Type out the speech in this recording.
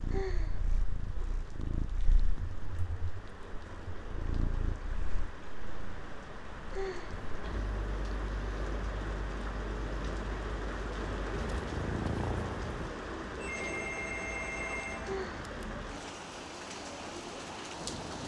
(no speech)